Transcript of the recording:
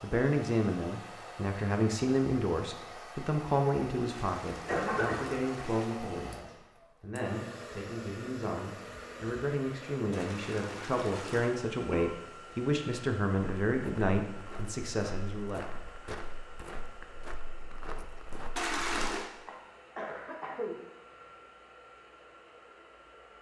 The Baron examined them, and after having seen them endorsed, put them calmly into his pocket, without forgetting 12 Napoleons, and then, taking Vivian's arm, and regretting extremely that he should have the trouble of carrying such a weight, he wished Mr. Hermann a very good night and success in his roulette.